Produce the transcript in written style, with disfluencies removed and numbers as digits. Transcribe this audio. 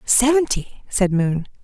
70, said Moon.